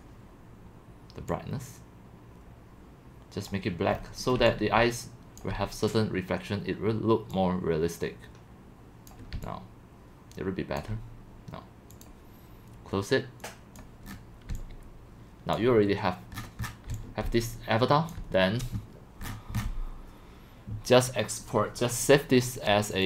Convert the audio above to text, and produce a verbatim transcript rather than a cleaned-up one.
the brightness. Just make it black so that the eyes will have certain reflection. It will look more realistic. Now, it will be better. Now, close it. Now you already have have this avatar. Then just export. Just save this as a